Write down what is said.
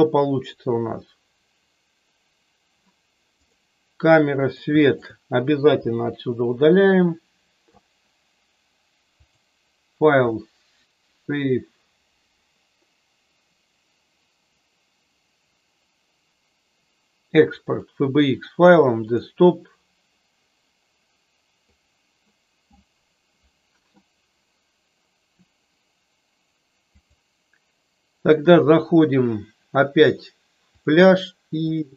получится у нас? Камера, свет обязательно отсюда удаляем. Файл save. Экспорт FBX файлом desktop. Тогда заходим опять в пляж и